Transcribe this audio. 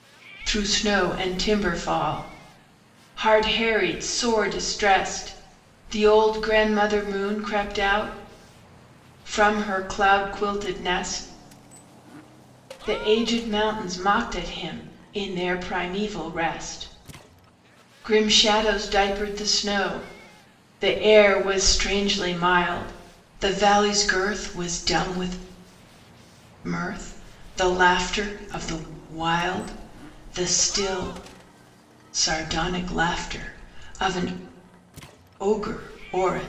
Through snow and timber fall. Hard harried, sore distressed, the old grandmother moon crept out from her cloud-quilted nest. The aged mountains mocked at him in their primeval rest. Grim shadows diapered the snow. The air was strangely mild. The valley's girth was dumb with mirth, the laughter of the wild, the still, sardonic laughter of an ogre or a